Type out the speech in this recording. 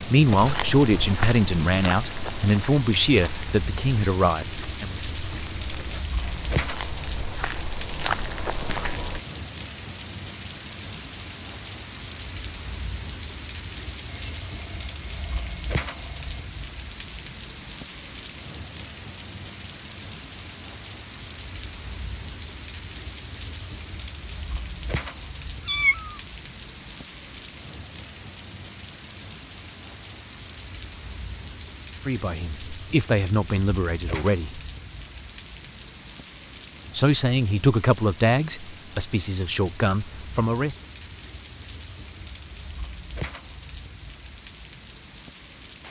Meanwhile, Shoreditch and Paddington ran out and informed Bouchier that the king had arrived. Free by him, if they have not been liberated already. So saying, he took a couple of dags, a species of short gun, from a rest.